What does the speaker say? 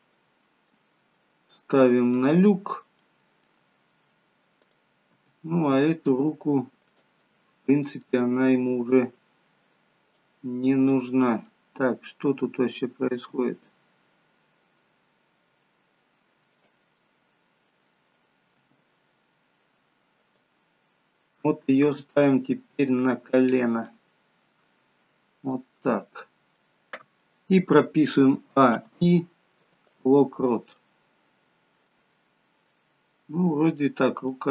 ставим на люк. Ну а эту руку, в принципе, она ему уже не нужна. Так, что тут вообще происходит? Вот ее ставим теперь на колено. Вот так. И прописываем А и локрот. Ну, вроде так, рука